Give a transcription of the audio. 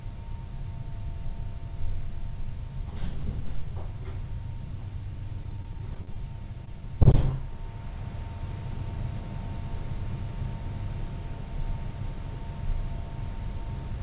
(no speech)